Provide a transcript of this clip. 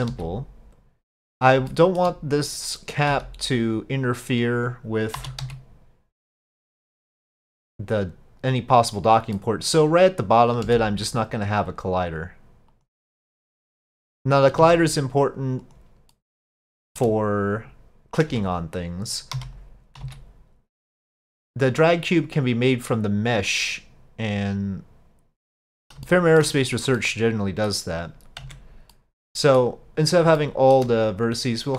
simple. I don't want this cap to interfere with any possible docking port. So right at the bottom of it, I'm just not going to have a collider. Now the collider is important for clicking on things. The drag cube can be made from the mesh, and Fermi Aerospace Research generally does that. So instead of having all the vertices, we'll